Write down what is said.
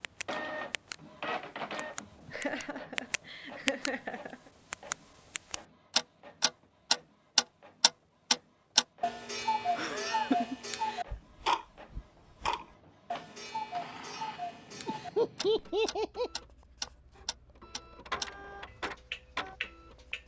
(no speech)